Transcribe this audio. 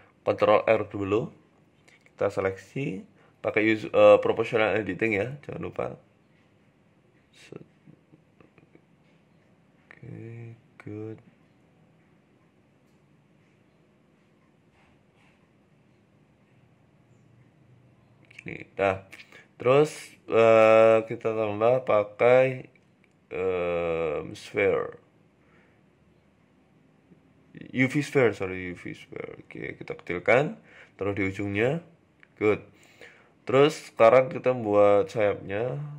Ctrl R dulu. Kita seleksi pakai proportional editing ya, jangan lupa. Oke, good. Gini, nah, terus kita tambah pakai sphere, UV sphere. Oke, kita kecilkan, taruh di ujungnya, good. Terus sekarang kita buat sayapnya,